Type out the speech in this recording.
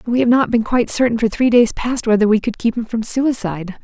We have not been quite certain for 3 days past whether we could keep him from suicide.